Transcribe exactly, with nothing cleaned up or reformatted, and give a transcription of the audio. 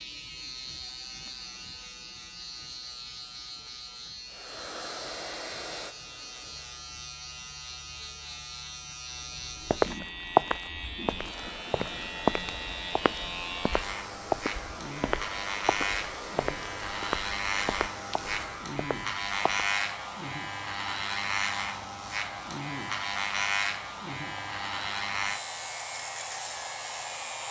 (no speech)